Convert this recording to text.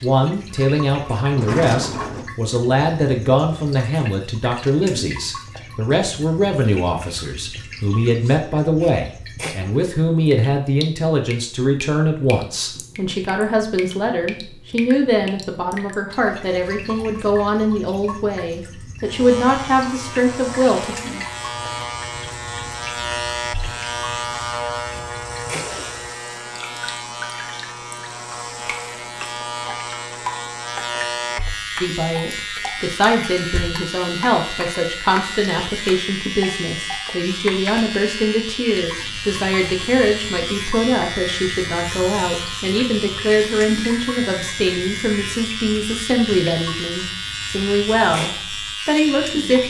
One, tailing out behind the rest, was a lad that had gone from the hamlet to Dr. Livesey's. The rest were revenue officers, whom he had met by the way, and with whom he had had the intelligence to return at once. When she got her husband's letter, she knew then at the bottom of her heart that everything would go on in the old way, that she would not have the strength of will to be by it, besides injuring his own health by such constant application to business. Lady Juliana burst into tears, desired the carriage might be put up as she should not go out, and even declared her intention of abstaining from Mrs. B.'s assembly that evening, singly well, but he looked as if